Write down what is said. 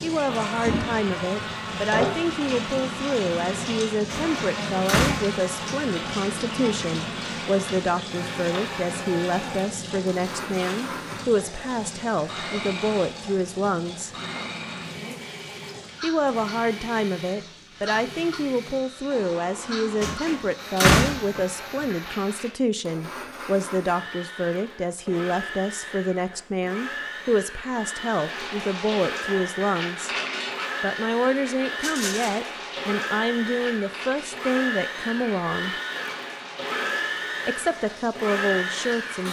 He will have a hard time of it, but I think he will pull through, as he is a temperate fellow with a splendid constitution, was the doctor's verdict as he left us for the next man, who was past health with a bullet through his lungs. He will have a hard time of it, but I think he will pull through, as he is a temperate fellow with a splendid constitution, was the doctor's verdict as he left us for the next man, who was past health with a bullet through his lungs. But my orders ain't come yet, and I'm doing the first thing that come along. Except a couple of old shirts and